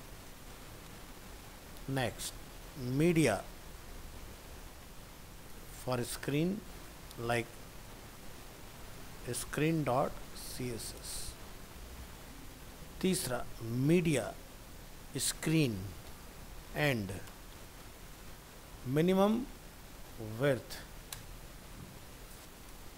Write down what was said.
Next, media for screen like screen.css. तीसरा, media screen and minimum width